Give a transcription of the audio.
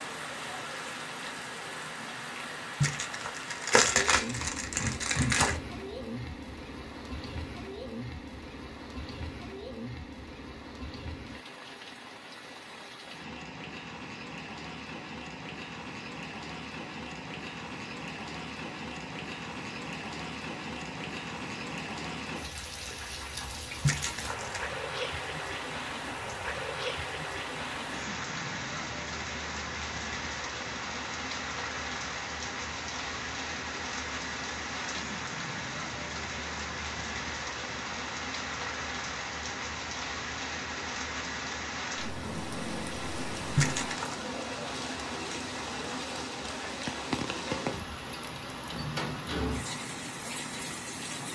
(no speech)